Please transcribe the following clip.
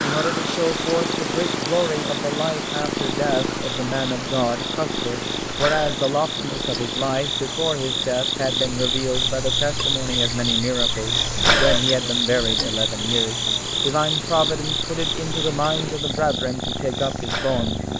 in order to show forth the great glory of the life after death of the man of God, Custis, whereas the loftiness of his life before his death had been revealed by the testimony of many miracles, when he had been buried 11 years, divine providence put it into the minds of the brethren to take up his bones,